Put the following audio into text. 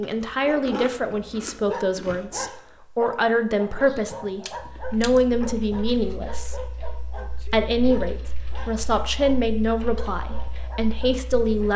entirely different when he spoke those words, or uttered them purposely, knowing them to be meaningless. At any rate, Rostopchín made no reply, and hastily left